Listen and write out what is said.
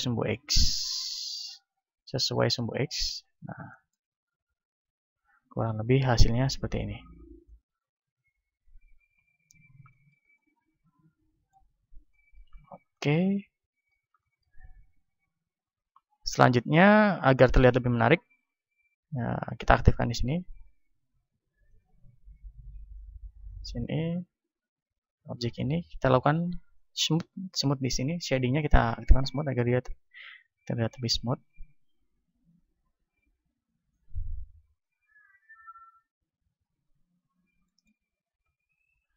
sumbu X. Sesuai sumbu X. Nah, kurang lebih hasilnya seperti ini. Oke. Selanjutnya, agar terlihat lebih menarik, nah, kita aktifkan di sini. Objek ini kita lakukan smooth di sini. Shadingnya kita aktifkan smooth agar dia terlihat lebih smooth.